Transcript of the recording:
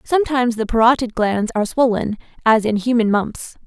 Sometimes the parotid glands are swollen, as in human mumps.